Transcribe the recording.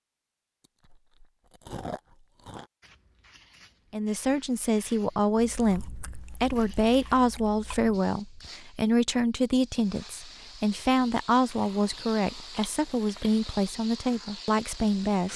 And the surgeon says he will always limp. Edward bade Oswald farewell, and returned to the attendants, and found that Oswald was correct, as supper was being placed on the table. Likes Spain best.